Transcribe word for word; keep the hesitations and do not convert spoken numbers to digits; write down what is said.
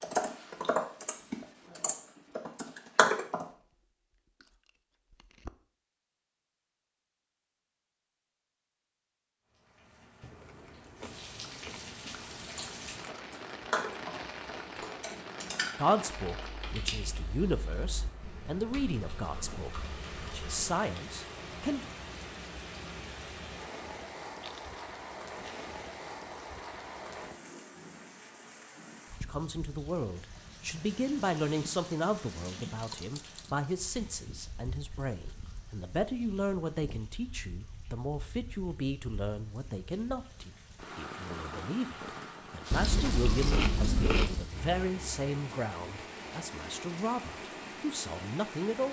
God's book, which is the universe, and the reading of God's book, which is science, can which comes into the world should begin by learning something of the world about him by his senses and his brain. And the better you learn what they can teach you, the more fit you will be to learn what they cannot teach you. If you will believe it, that Master William has lived on the very same ground as Master Robert, who saw nothing at all.